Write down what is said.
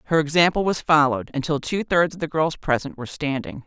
Her example was followed until 2/3 of the girls present were standing.